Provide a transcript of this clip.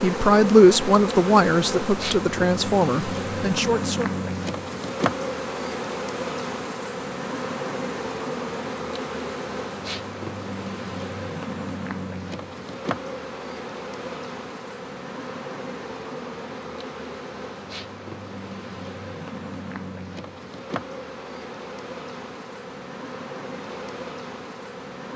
He pried loose one of the wires that hooked to the transformer and short-circuited.